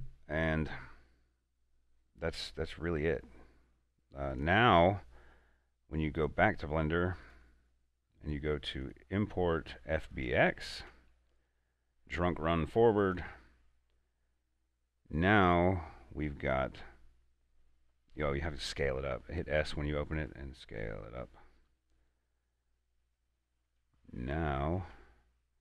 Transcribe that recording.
And that's really it. Now, when you go back to Blender and you go to Import FBX, Drunk Run Forward, now we've got, you have to scale it up. Hit S when you open it and scale it up. Now